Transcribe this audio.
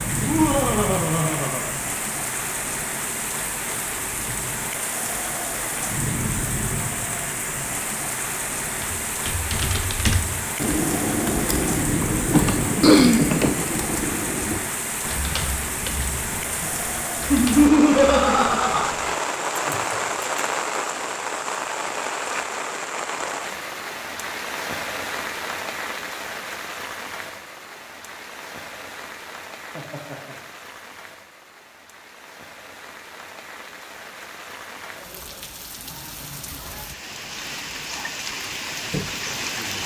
(no speech)